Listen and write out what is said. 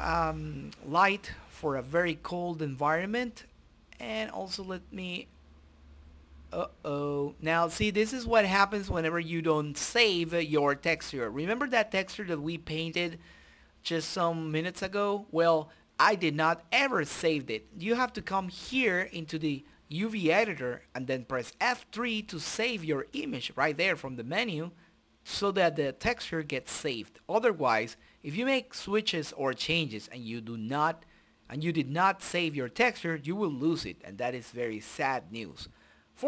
light for a very cold environment. And also let me now see, this is what happens whenever you don't save your texture. Remember that texture that we painted just some minutes ago? Well, I did not ever save it. You have to come here into the UV editor and then press F3 to save your image right there from the menu, so that the texture gets saved. Otherwise, if you make switches or changes and you did not save your texture, you will lose it, and that is very sad news.